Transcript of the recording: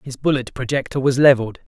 His bullet projector was leveled.